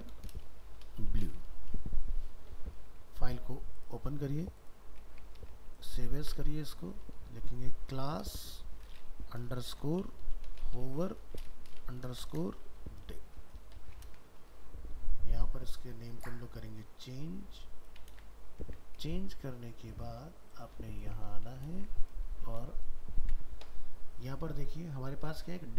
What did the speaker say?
Blue. File को open करिए, save as करिए, इसको लिखेंगे class underscore hover underscore day. यहाँ पर इसके नेम को हम लोग करेंगे चेंज करने के बाद आपने यहाँ आना है और यहाँ पर देखिए हमारे पास क्या है,